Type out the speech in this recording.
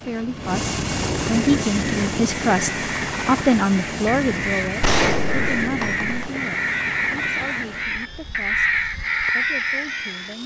fairly fast, and he can clean his crust, often on the floor with Roel, with the mother doing the work. Pigs are made to eat the crust, but they're told to by